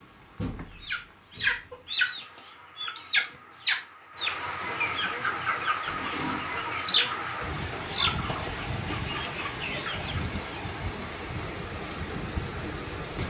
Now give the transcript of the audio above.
(no speech)